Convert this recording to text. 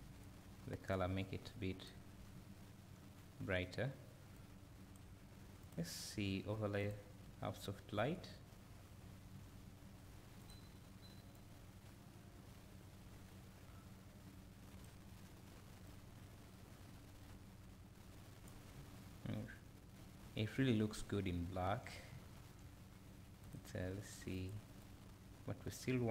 the color, make it a bit brighter. Let's see, overlay of soft light. It really looks good in black. Let's see what we still want.